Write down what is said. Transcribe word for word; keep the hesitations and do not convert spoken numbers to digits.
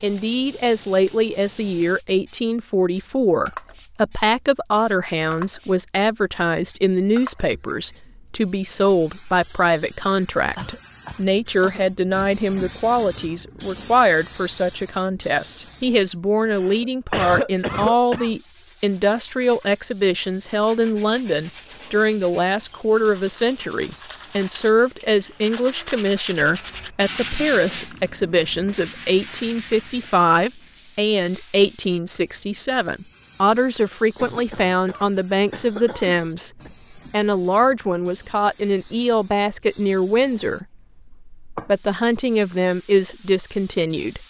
Indeed, as lately as the year eighteen forty-four, a pack of otter hounds was advertised in the newspapers to be sold by private contract. Nature had denied him the qualities required for such a contest. He has borne a leading part in all the industrial exhibitions held in London during the last quarter of a century, and served as English commissioner at the Paris exhibitions of eighteen fifty-five and eighteen sixty-seven. Otters are frequently found on the banks of the Thames, and a large one was caught in an eel basket near Windsor, but the hunting of them is discontinued.